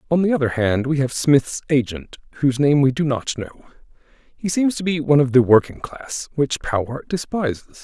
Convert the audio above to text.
On the other hand, we have Smith's agent, whose name we do not know. He seems to be one of the working class, which Powhart despises.